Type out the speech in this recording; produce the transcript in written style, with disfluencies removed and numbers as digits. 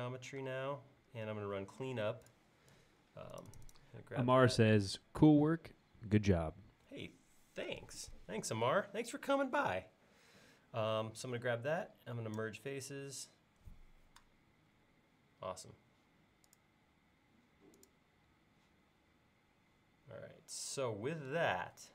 geometry now, and I'm going to run cleanup. Amar says, cool work, good job. Hey, thanks. Thanks, Amar. Thanks for coming by. So I'm going to grab that. I'm going to merge faces. Awesome. All right, so with that,